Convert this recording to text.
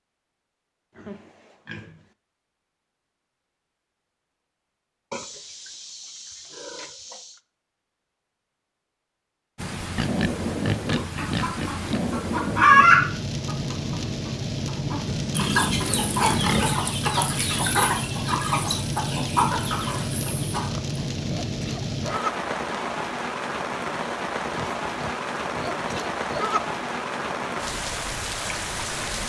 (no speech)